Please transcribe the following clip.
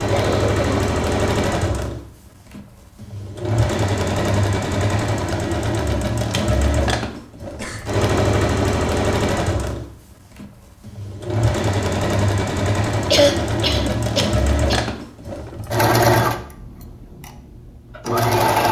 (no speech)